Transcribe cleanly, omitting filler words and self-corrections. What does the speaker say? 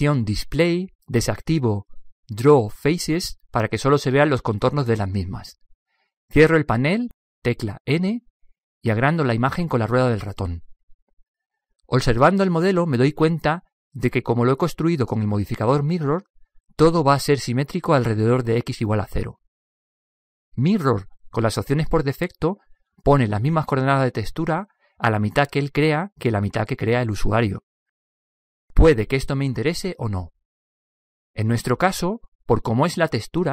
opción Display desactivo Draw Faces para que solo se vean los contornos de las mismas. Cierro el panel, tecla N y agrando la imagen con la rueda del ratón. Observando el modelo me doy cuenta de que como lo he construido con el modificador Mirror, todo va a ser simétrico alrededor de x igual a 0. Mirror, con las opciones por defecto, pone las mismas coordenadas de textura a la mitad que él crea que la mitad que crea el usuario. Puede que esto me interese o no. En nuestro caso, por cómo es la textura,